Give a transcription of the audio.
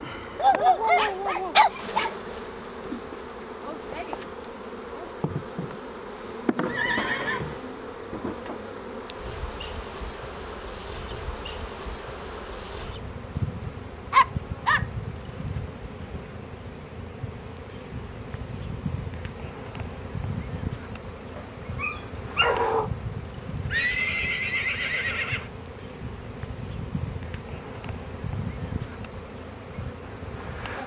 (no speech)